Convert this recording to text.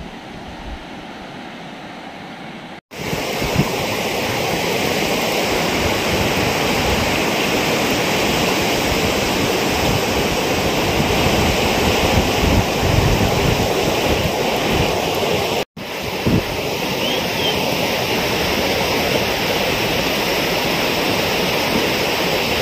(no speech)